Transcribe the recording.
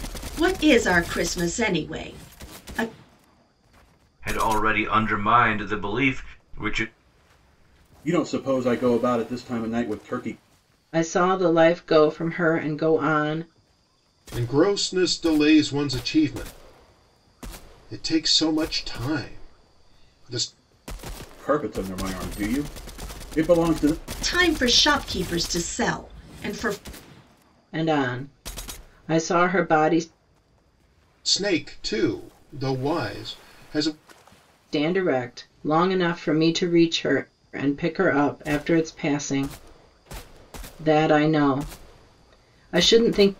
What is our Christmas anyway? Had already undermined the belief which it... You don't suppose I go about at this time of night with turkey? I saw the life go from her and go on. And grossness delays one's achievement. It takes so much time. This carpet's under my arm, do you? It belongs to... Time for shopkeepers to sell, and for... And on. I saw her body... Snake, too, though wise, has a... Stand erect, long enough for me to reach her and pick her up after its passing. That I know. I shouldn't think...